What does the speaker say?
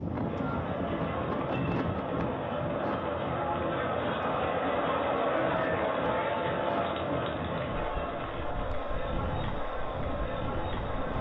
(no speech)